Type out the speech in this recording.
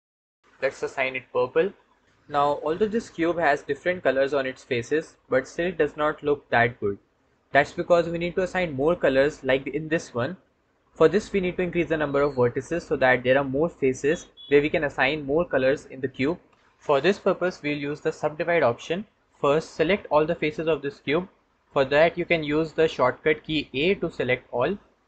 Let's assign it purple. Now, although this cube has different colors on its faces, but still it does not look that good. That's because we need to assign more colors like in this one. For this we need to increase the number of vertices so that there are more faces where we can assign more colors in the cube. For this purpose we will use the subdivide option. First select all the faces of this cube. For that you can use the shortcut key A to select all.